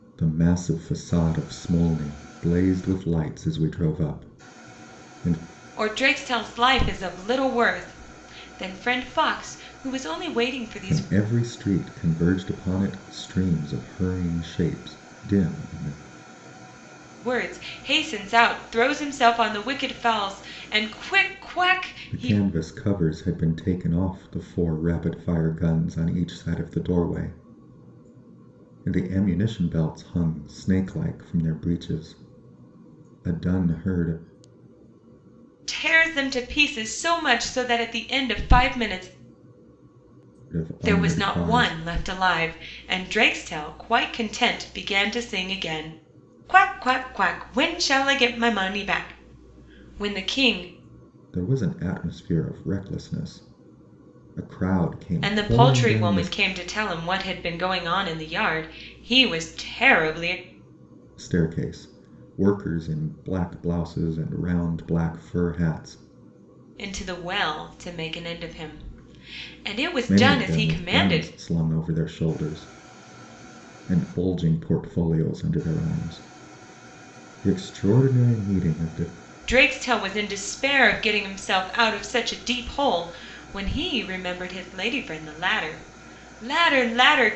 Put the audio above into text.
The massive facade of Smolny blazed with lights as we drove up. Or Drakestael's life is of little worth than friend Fox, who was only waiting for these... And every street converged upon it streams of hurrying shapes, dim in the... Words, hastens out, throws himself on the wicked fowls, and quick quack... The canvas covers had been taken off the 4 rapid-fire guns on each side of the doorway, and the ammunition belts hung snake-like from their breeches. A dun herd tears them to pieces, so much so that at the end of 5 minutes there was not one left alive, and Drakestael, quite content, began to sing again. Quack, quack, quack, when shall I get my money back? When the king... There was an atmosphere of recklessness. A crowd came... And the poultry woman came to tell him what had been going on in the yard. He was terribly... Staircase. Workers in black blouses and round black fur hats. Into the well to make an end of him. And it was done as he commanded. Slung over their shoulders, and bulging portfolios under their arms. The extraordinary meeting of the... Drakestael was in despair of getting himself out of such a deep hole, when he remembered his lady friend, the ladder. Ladder, ladder,